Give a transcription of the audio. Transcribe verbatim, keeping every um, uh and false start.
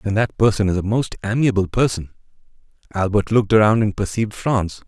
then that person is a most amiable person. Albert looked around and perceived Franz,